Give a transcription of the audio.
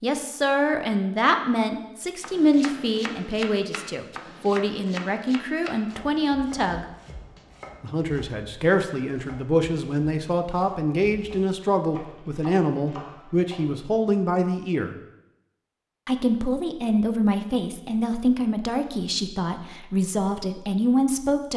Yes, sir, and that meant 60 men to feed and pay wages to, 40 in the wrecking crew and 20 on the tug. The hunters had scarcely entered the bushes when they saw Top engaged in a struggle with an animal which he was holding by the ear. I can pull the end over my face and they'll think I'm a darky, she thought, resolved if anyone spoke to